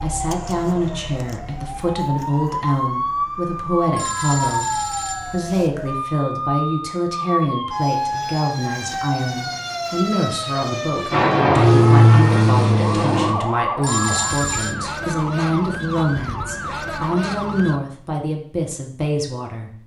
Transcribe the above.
I sat down on a chair at the foot of an old elm with a poetic hollow, prosaically filled by a utilitarian plate of galvanized iron. A nurse around the book to keep my undivided attention to my own misfortunes is a land of romance, bounded on the north by the abyss of Bayswater,